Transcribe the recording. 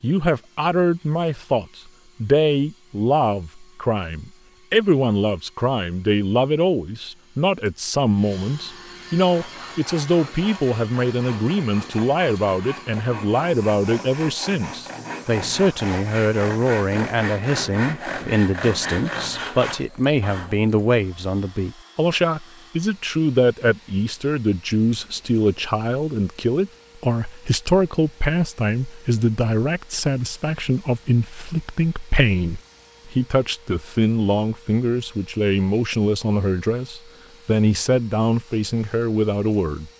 You have uttered my thoughts. They love crime. Everyone loves crime. They love it always, not at some moments. It's as though people have made an agreement to lie about it and have lied about it ever since. They certainly heard a roaring and a hissing in the distance, but it may have been the waves on the beach. Olsha, is it true that at Easter the Jews steal a child and kill it? Our historical pastime is the direct satisfaction of inflicting pain. He touched the thin, long fingers which lay motionless on her dress. Then he sat down facing her without a word.